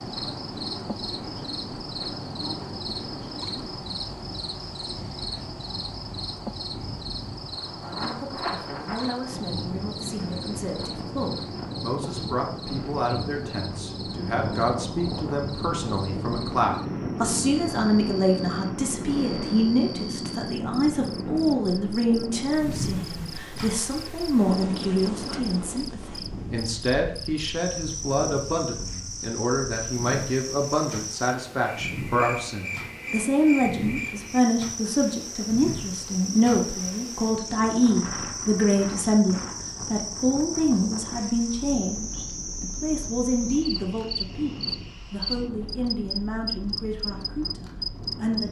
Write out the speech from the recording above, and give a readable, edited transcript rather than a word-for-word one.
Moses brought people out of their tents to have God speak to them personally from a cloud. As soon as Anna Mikhailevna had disappeared, he noticed that the eyes of all in the room turned to him with something more than curiosity and sympathy. Instead, he shed his blood abundantly in order that he might give abundant satisfaction for our sin. The same legend has furnished the subject of an interesting novel called Tyee, the Great Assembly, that all things had been changed. The place was indeed the Vulture Peak, the holy Indian mountain Great Rakuta, and the